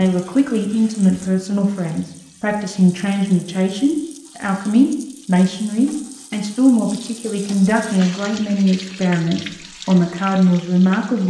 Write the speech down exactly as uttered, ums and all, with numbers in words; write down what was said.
They were quickly intimate personal friends, practicing transmutation, alchemy, masonry, and still more particularly conducting a great many experiments on the Cardinal's remarkably